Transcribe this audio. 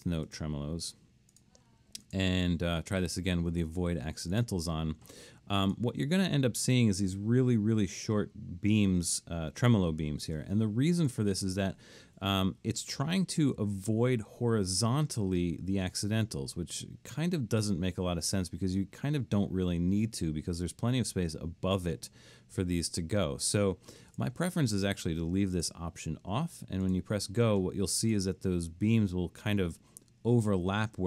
note tremolos. And try this again with the avoid accidentals on. What you're going to end up seeing is these really, really short beams, tremolo beams here. And the reason for this is that it's trying to avoid horizontally the accidentals, which kind of doesn't make a lot of sense because you kind of don't really need to, because there's plenty of space above it for these to go. So my preference is actually to leave this option off. And when you press go, what you'll see is that those beams will kind of overlap